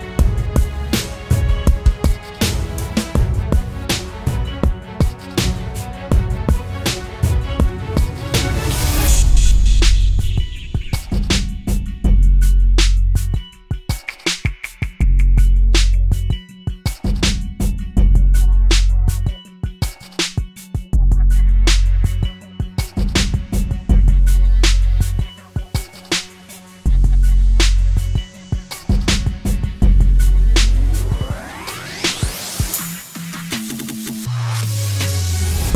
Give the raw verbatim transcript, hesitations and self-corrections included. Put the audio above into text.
(no speech)